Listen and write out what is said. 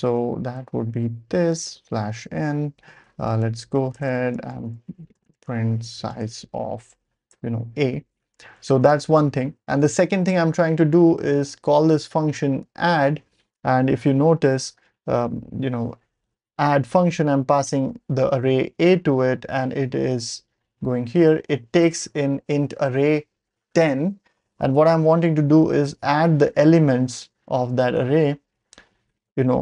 So that would be this /n. Let's go ahead and print size of a. So that's one thing. And the second thing I'm trying to do is call this function add. And if you notice, add function, I'm passing the array a to it, and it is going here. It takes in int array 10, and what I'm wanting to do is add the elements of that array